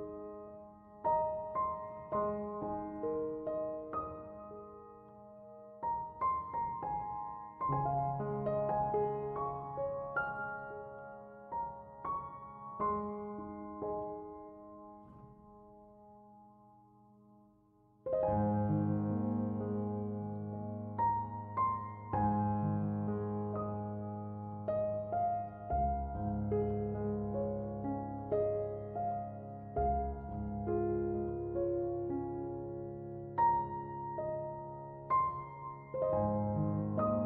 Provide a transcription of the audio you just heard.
(no speech)